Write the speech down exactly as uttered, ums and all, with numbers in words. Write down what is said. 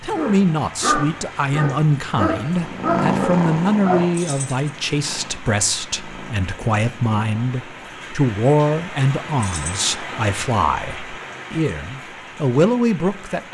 Tell me not, sweet, I am unkind, that from the nunnery of thy chaste breast and quiet mind to war and arms I fly, ere a willowy brook that